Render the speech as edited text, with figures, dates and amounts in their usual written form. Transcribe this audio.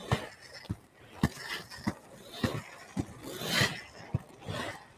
(no speech)